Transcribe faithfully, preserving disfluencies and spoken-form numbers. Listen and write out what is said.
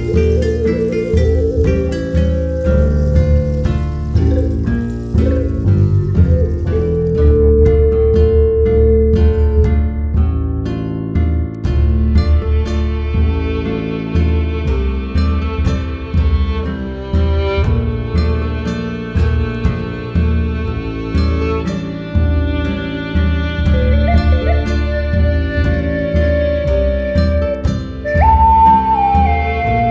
(no speech)